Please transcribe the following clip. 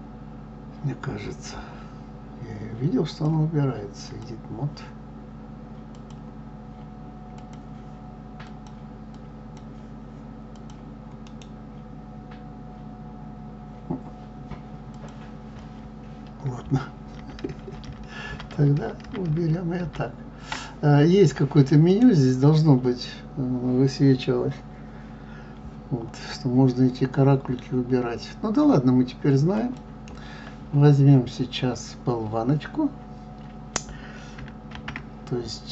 Мне кажется, я видел, что он убирается. Edit мод. Ладно. Тогда уберем ее так. Есть какое-то меню, здесь должно быть высвечивалось. Вот, что можно эти каракульки убирать. Ну да ладно, мы теперь знаем. Возьмем сейчас болваночку. То есть